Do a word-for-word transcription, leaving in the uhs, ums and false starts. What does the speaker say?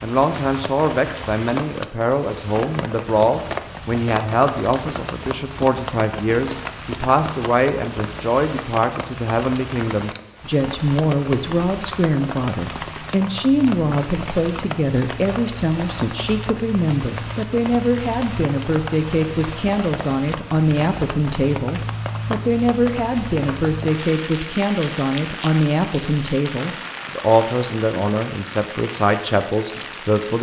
and long-time sore vexed by many apparel at home and abroad, when he had held the office of a bishop forty-five years, he passed away and with joy departed to the heavenly kingdom. Judge Moore was Rob's grandfather, and she and Rob had played together every summer since she could remember. But there never had been a birthday cake with candles on it on the Appleton table. But there never had been a birthday cake with candles on it on the Appleton table. Altars in their honor in separate side chapels built for